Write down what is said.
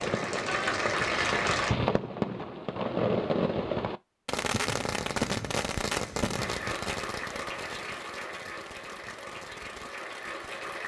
(no speech)